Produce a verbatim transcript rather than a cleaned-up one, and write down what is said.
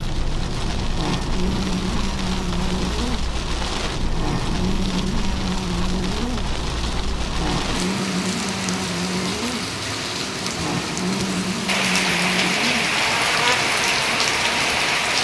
(no speech)